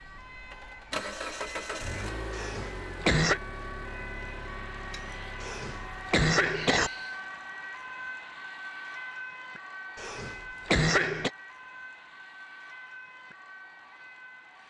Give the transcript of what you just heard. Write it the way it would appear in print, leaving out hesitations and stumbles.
(no speech)